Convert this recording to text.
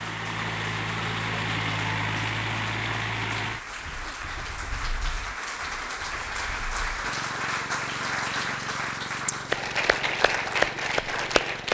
(no speech)